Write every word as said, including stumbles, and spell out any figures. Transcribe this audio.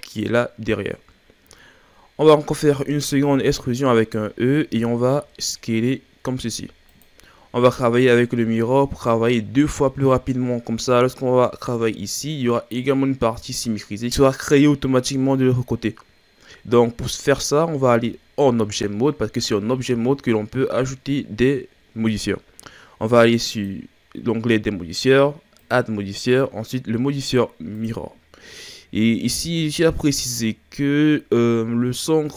qui est là derrière. On va encore faire une seconde extrusion avec un E et on va scaler comme ceci. On va travailler avec le mirror pour travailler deux fois plus rapidement. Comme ça, lorsqu'on va travailler ici, il y aura également une partie symétrisée qui sera créée automatiquement de l'autre côté. Donc pour faire ça, on va aller en objet mode parce que c'est en objet mode que l'on peut ajouter des modifieurs. On va aller sur l'onglet des modifieurs, add modifieur, ensuite le modifieur mirror. Et ici, j'ai à préciser que euh, le centre